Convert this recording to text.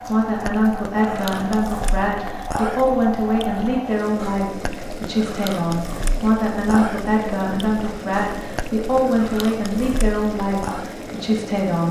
One and Uncle Edgar and Uncle Fred, they all went away and lived their own lives, which is Ceylon. One and Uncle Edgar and Uncle Fred, they all went away and lived their own lives, which is Ceylon.